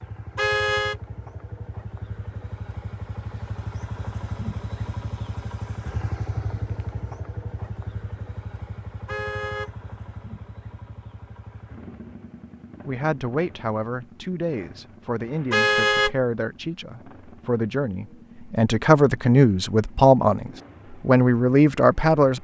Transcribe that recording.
We had to wait, however, 2 days for the Indians to prepare their chicha for the journey, and to cover the canoes with palm awnings. When we relieved our paddlers